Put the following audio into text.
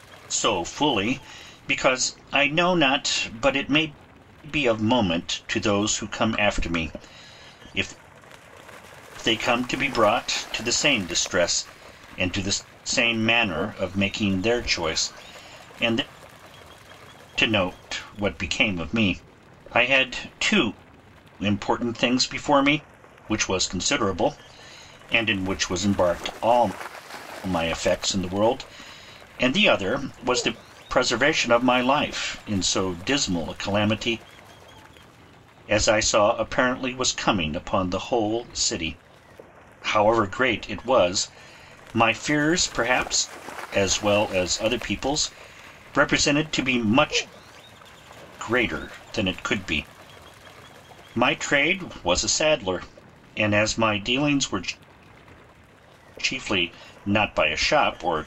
so fully, because I know not but it may be of moment to those who come after me, if they come to be brought to the same distress, and to the same manner of making their choice, and to note what became of me. I had 2 important things before me, which was considerable, and in which was embarked all my effects in the world, and the other was the preservation of my life in so dismal a calamity as I saw apparently was coming upon the whole city. However great it was, my fears, perhaps, as well as other people's, represented to be much greater than it could be. My trade was a saddler, and as my dealings were chiefly not by a shop or